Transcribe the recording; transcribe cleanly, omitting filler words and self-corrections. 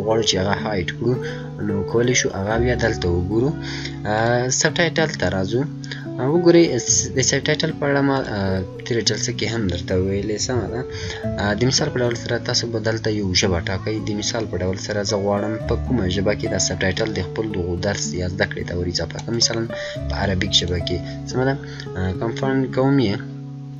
غواړو چې هغه هایټ کړو نو کولی شو هغه بیا دلته وګورو سب ټایټل ته راځو وګورئ د سب ټایټل په اړه ما تېره جلسه کې هم درته ویلې سمه ده د مثال په ډول سره تاسو به دلته یو ژبه ټاکئ د مثال په ډول سره زه غواړم په کومه ژبه کې دا سب ټایټل د خپل دغو درس یا زده کړې ته ور اضافه کړم مثلا په عربیک ژبه کې سمه ده کنفرم کوم یې